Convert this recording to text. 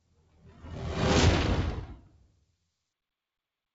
(no speech)